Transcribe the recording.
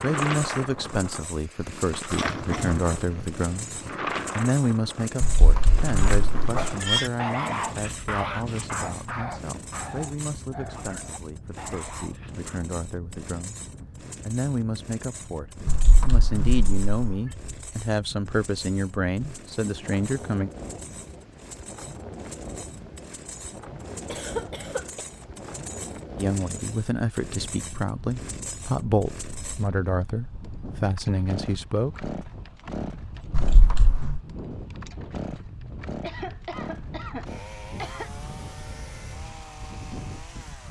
"Maybe we must live expensively for the first week," returned Arthur with a groan. "And then we must make up for it. Then there's the question whether I want to figure out all this about myself." "Maybe we must live expensively for the first week," returned Arthur with a groan. "And then we must make up for it." "Unless indeed you know me, and have some purpose in your brain," said the stranger, coming... The young lady, with an effort to speak proudly. "Hot bolt," muttered Arthur, fastening as he spoke.